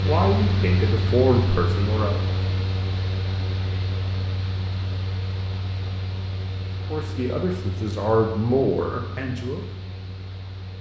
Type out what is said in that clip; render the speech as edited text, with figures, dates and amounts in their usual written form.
Why do you think a deformed person wrote? Of course, the other senses are more. And Jewel?